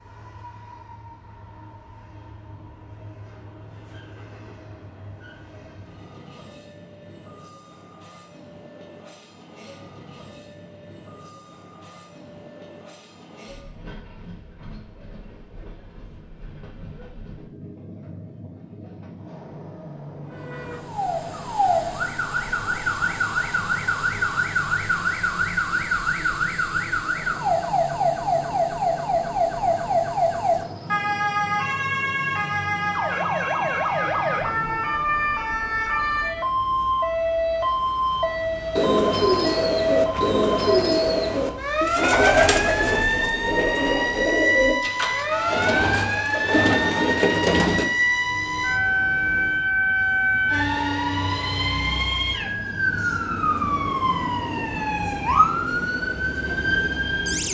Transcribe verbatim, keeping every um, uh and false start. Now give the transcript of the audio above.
(no speech)